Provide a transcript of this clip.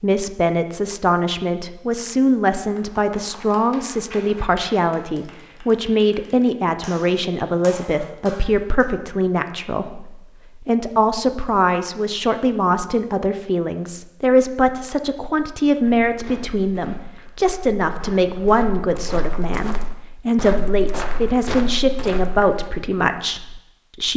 Miss Bennet's astonishment was soon lessened by the strong sisterly partiality which made any admiration of Elizabeth appear perfectly natural, and all surprise was shortly lost in other feelings. There is but such a quantity of merit between them, just enough to make one good sort of man, and of late it has been shifting about pretty much.